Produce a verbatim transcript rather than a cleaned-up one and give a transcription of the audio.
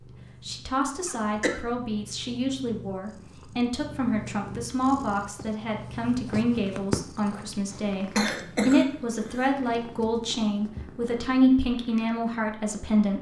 She tossed aside the pearl beads she usually wore and took from her trunk the small box that had come to Green Gables on Christmas Day. In it was a thread-like gold chain with a tiny pink enamel heart as a pendant.